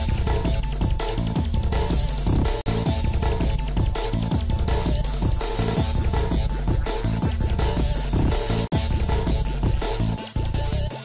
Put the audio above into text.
(no speech)